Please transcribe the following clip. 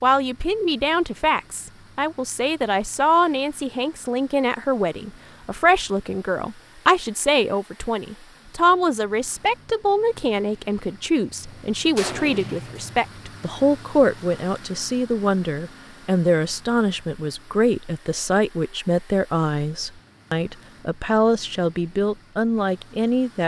While you pin me down to facts, I will say that I saw Nancy Hanks Lincoln at her wedding, a fresh-looking girl, I should say over 20. Tom was a respectable mechanic and could choose, and she was treated with respect. The whole court went out to see the wonder, and their astonishment was great at the sight which met their eyes. A palace shall be built unlike any that